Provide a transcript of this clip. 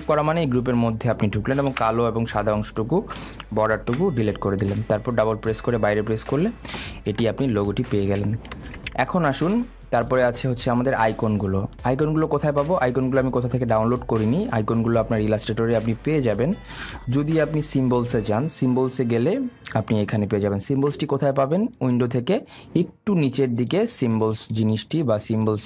করা মানে এই গ্রুপের মধ্যে আপনি ঢুকলেন এবং কালো এবং সাদা অংশটুকু বর্ডারটুকু ডিলিট করে দিলেন। তারপর ডাবল প্রেস করে বাইরে প্রেস করলে এটি আপনি লোগোটি পেয়ে গেলেন। এখন আসুন তারপরে আছে হচ্ছে আমাদের আইকনগুলো কোথায় পাবো? আইকনগুলো আমি কোথা থেকে ডাউনলোড করিনি, আইকনগুলো আপনার ইলাস্ট্রেটরে আপনি পেয়ে যাবেন। যদি আপনি সিম্বলসে যান, সিম্বলসে গেলে আপনি এখানে পেয়ে যাবেন। সিম্বলসটি কোথায় পাবেন? উইন্ডো থেকে একটু নিচের দিকে সিম্বলস জিনিসটি বা সিম্বলস